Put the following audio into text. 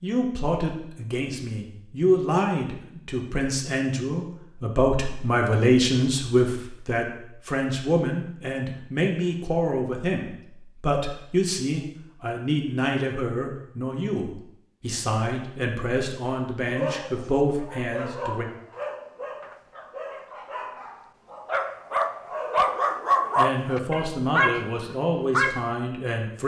You plotted against me. You lied to Prince Andrew about my relations with that French woman and made me quarrel with him. But you see, I need neither her nor you. He sighed and pressed on the bench with both hands to win. And her foster mother was always kind and